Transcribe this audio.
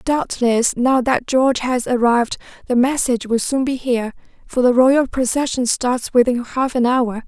Doubtless, now that George has arrived, the message will soon be here, for the royal procession starts within half an hour.